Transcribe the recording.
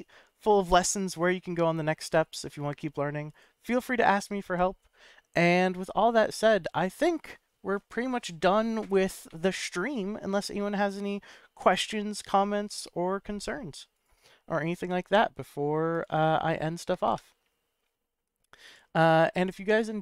full of lessons where you can go on the next steps if you want to keep learning. Feel free to ask me for help. And with all that said, I think we're pretty much done with the stream unless anyone has any questions, comments, or concerns or anything like that before I end stuff off. And if you guys